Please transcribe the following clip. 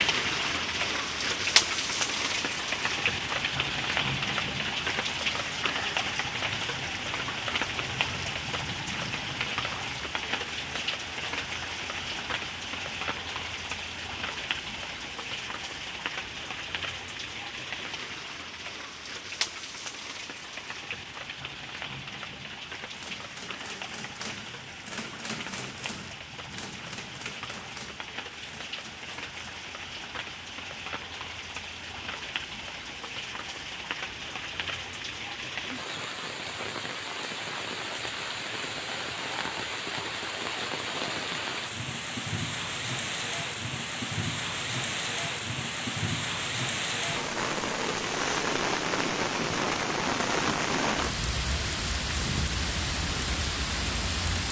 (no speech)